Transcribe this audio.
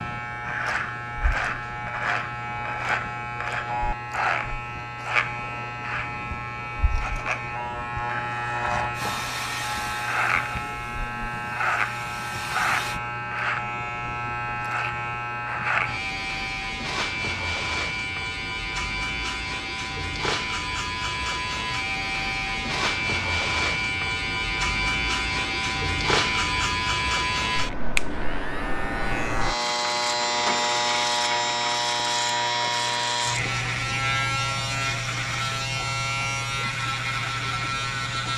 (no speech)